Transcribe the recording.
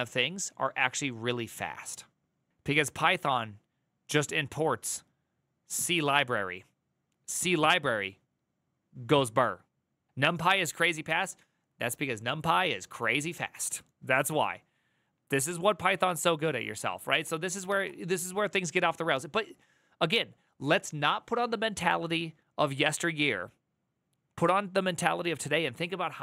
of things are actually really fast. Because Python just imports C library. C library goes burr. NumPy is crazy fast. That's because NumPy is crazy fast. That's why. This is what Python's so good at yourself, right? So this is where things get off the rails. But again, let's not put on the mentality of yesteryear. Put on the mentality of today and think about how